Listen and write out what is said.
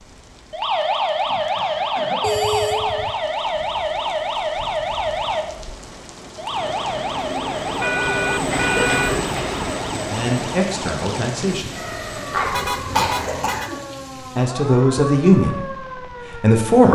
And external taxation. As to those of the Union, and the former